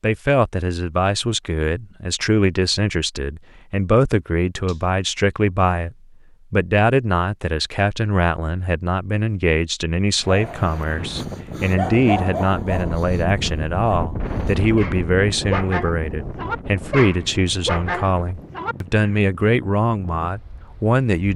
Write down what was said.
They felt that his advice was good, as truly disinterested, and both agreed to abide strictly by it, but doubted not that as Captain Rattlin had not been engaged in any slave commerce, and indeed had not been in the late action at all, that he would be very soon liberated, and free to choose his own calling. "You have done me a great wrong, Maud, one that you